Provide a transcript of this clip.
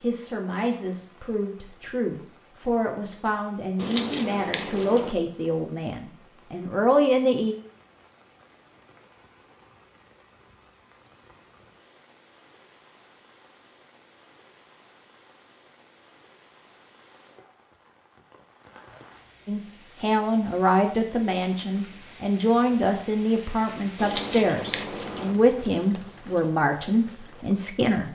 His surmises proved true, for it was found an easy matter to locate the old man, and early in the evening Hallen arrived at the mansion and joined us in the apartments upstairs, and with him were Martin and Skinner.